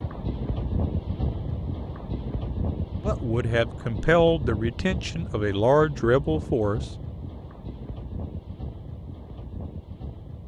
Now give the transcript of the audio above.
but would have compelled the retention of a large rebel force